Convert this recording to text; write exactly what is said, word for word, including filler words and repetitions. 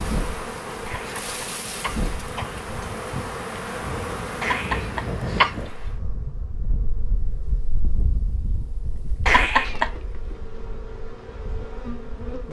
(no speech)